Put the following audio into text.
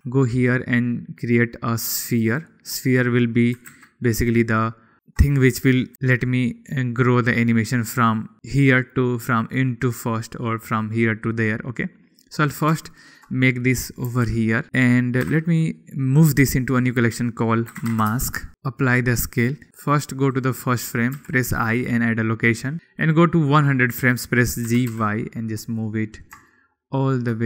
go here and create a sphere. Sphere will be basically the thing which will let me grow the animation from here to from into first or from here to there. Okay, so I'll first make this over here and let me move this into a new collection called mask. Apply the scale. First go to the first frame, press I and add a location, and go to 100 frames, press GY and just move it all the way